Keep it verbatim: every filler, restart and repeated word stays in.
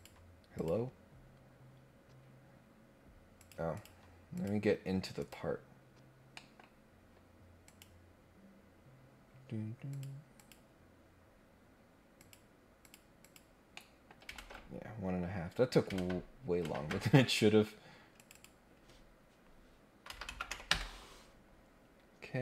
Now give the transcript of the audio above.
Hello? Oh, let me get into the part. Dun, dun. Yeah, one and a half. That took w way longer than it should have.